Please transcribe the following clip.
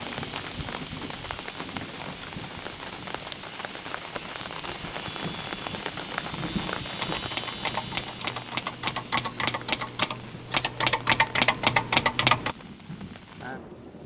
And